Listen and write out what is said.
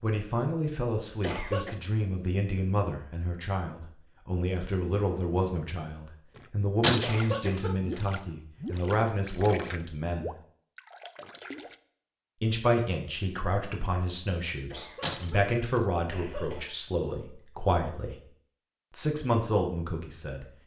When he finally fell asleep, it was to dream of the Indian mother and her child. Only after a little there was no child, and the woman changed into Minnetaki, and the ravenous wolves into men. Inch by inch he crouched upon his snowshoes, and beckoned for Rod to approach slowly, quietly. "It's 6 months old," Mukoki said.